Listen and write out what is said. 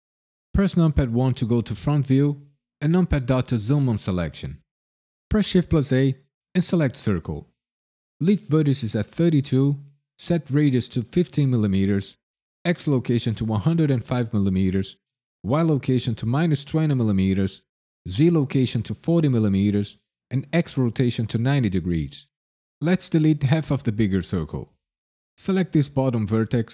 Press numpad 1 to go to front view and numpad dot to zoom on selection. Press Shift+A and select circle. Leave vertices at 32, set radius to 15 mm, X location to 105 mm, Y location to -20 mm, Z location to 40 mm, and X rotation to 90 degrees. Let's delete half of the bigger circle. Select this bottom vertex